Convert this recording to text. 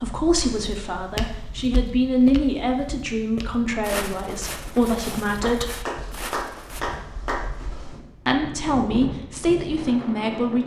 Of course he was her father. She had been a ninny ever to dream contrariwise, or that it mattered. And tell me, say that you think Meg will reach